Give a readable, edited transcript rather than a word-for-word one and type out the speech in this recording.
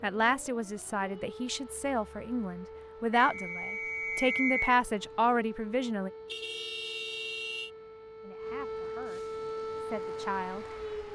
At last it was decided that he should sail for England without delay, taking the passage already provisionally. "And it half to her," said the child.